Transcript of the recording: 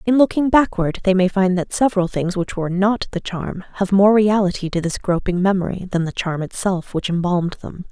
In looking backward, they may find that several things which were not the charm have more reality to this groping memory than the charm itself which embalmed them.